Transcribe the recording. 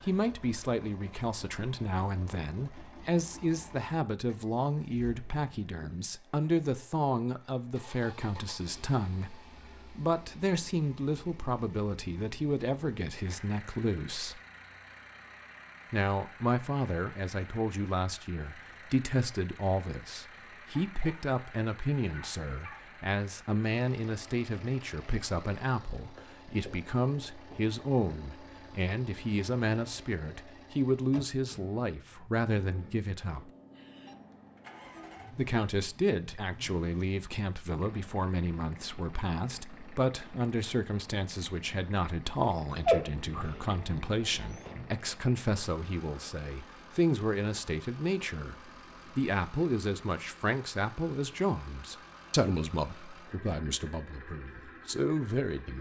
He might be slightly recalcitrant now and then, as is the habit of long-eared pachyderms, under the thong of the fair countess's tongue, but there seemed little probability that he would ever get his neck loose. Now, my father, as I told you last year, detested all this. He picked up an opinion, sir, as a man in a state of nature picks up an apple. It becomes his own, and if he is a man of spirit, he would lose his life rather than give it up. The Countess did actually leave Camp Villa before many months were past, but under circumstances which had not at all entered into her contemplation. Ex confesso, he will say, things were in a state of nature. The apple is as much Frank's apple as John's. "Animals, Mum," replied Mr. Bumble approvingly. "So very